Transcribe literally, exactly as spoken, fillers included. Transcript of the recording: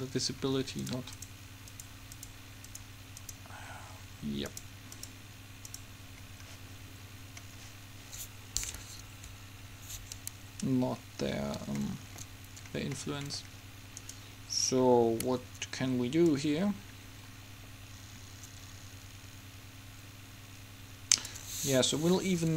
visibility, not. Yep. Not their um, their influence. So what can we do here? Yeah, so we'll even